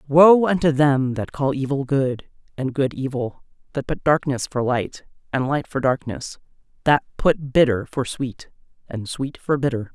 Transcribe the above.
Woe unto them that call evil good, and good evil, that put darkness for light, and light for darkness, that put bitter for sweet, and sweet for bitter.